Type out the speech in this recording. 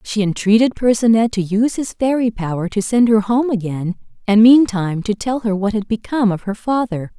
She entreated Percinet to use his fairy power to send her home again, and meantime to tell her what had become of her father.